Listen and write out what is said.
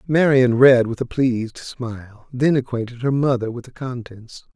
Marian read with a pleased smile, then acquainted her mother with the contents.